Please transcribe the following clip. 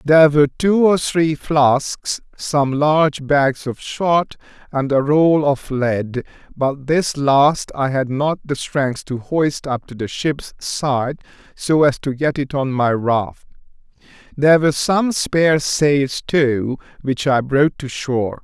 There were 2 or 3 flasks, some large bags of shot, and a roll of lead, but this last I had not the strength to hoist up to the ship's side so as to get it on my raft. There were some spare sails too, which I brought to shore.